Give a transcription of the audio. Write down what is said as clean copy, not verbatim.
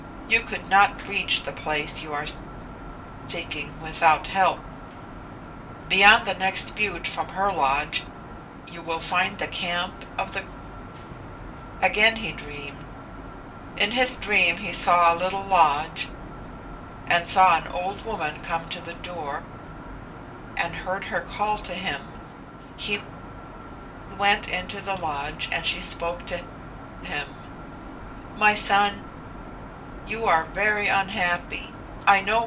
You could not reach the place you are seeking without help. Beyond the next butte from her lodge you will find the camp of the." Again he dreamed. In his dream he saw a little lodge, and saw an old woman come to the door, and heard her call to him. He went into the lodge, and she spoke to him. "My son, you are very unhappy. I know